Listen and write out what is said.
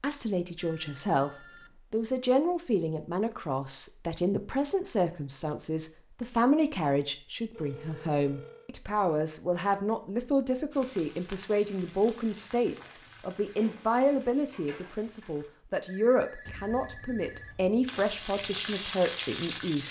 As to Lady George herself, there was a general feeling at Manor Cross that in the present circumstances the family carriage should bring her home. Great powers will have not little difficulty in persuading the Balkan states of the inviolability of the principle that Europe cannot permit any fresh partition of territory in the East.